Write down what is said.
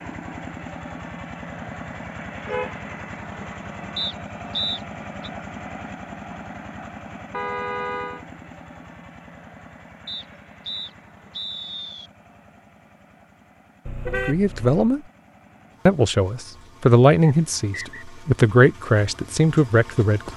Degree of development? That will show us, for the lightning had ceased, with the great crash that seemed to have wrecked the Red Cliff.